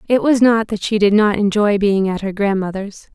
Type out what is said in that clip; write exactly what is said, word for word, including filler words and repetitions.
It was not that she did not enjoy being at her grandmother's.